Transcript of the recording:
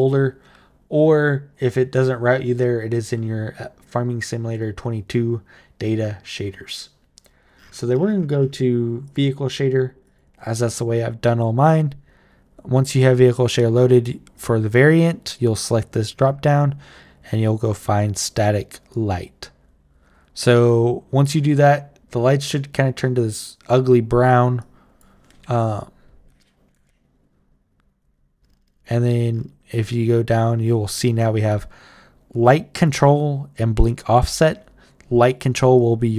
folder, or if it doesn't route you there, it is in your Farming Simulator 22 data shaders. So then we're going to go to vehicle shader, as that's the way I've done all mine. Once you have vehicle shader loaded for the variant, you'll select this drop down and you'll go find static light. So once you do that, the lights should kind of turn to this ugly brown. And then if you go down, you will see now we have light control and blink offset. Light control will be